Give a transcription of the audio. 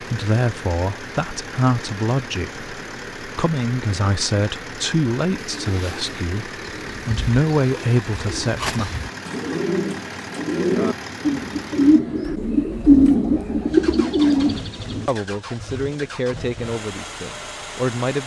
and therefore that art of logic, coming, as I said, too late to the rescue, and no way able to set my... Probable considering the care taken over these things, or it might have